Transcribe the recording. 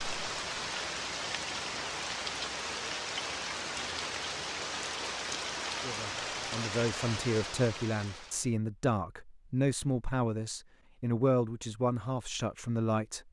On the very frontier of Turkey land, see in the dark, no small power this, in a world which is one half shut from the light.